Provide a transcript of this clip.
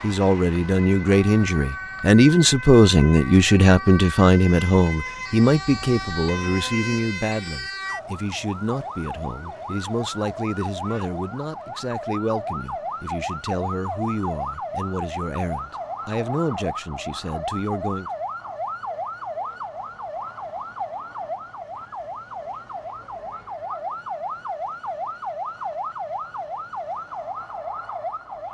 He's already done you great injury, and even supposing that you should happen to find him at home, he might be capable of receiving you badly. If he should not be at home, it is most likely that his mother would not exactly welcome you if you should tell her who you are and what is your errand. I have no objection, she said, to your going.